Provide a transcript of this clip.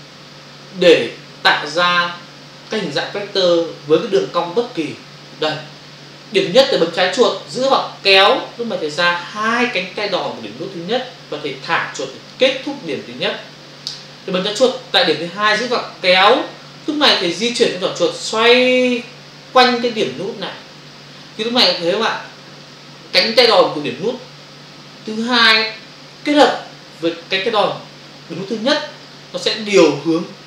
để tạo ra cái hình dạng vector với cái đường cong bất kỳ. Đây, điểm nhất để bấm trái chuột, giữ hoặc kéo, lúc mà thầy ra hai cánh tay đỏ của điểm nút thứ nhất và thầy thả chuột để kết thúc điểm thứ nhất. Thì bấm trái chuột tại điểm thứ hai, giữ hoặc kéo, lúc này thầy di chuyển con trỏ chuột xoay quanh cái điểm nút này. Thì lúc này thấy không ạ? Cánh tay đòn của điểm nút thứ hai kết hợp với cánh tay đòn điểm nút thứ nhất, nó sẽ điều hướng